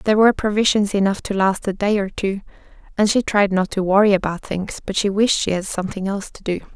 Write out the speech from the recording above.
There were provisions enough to last a day or two, and she tried not to worry about things, but she wished she had something else to do.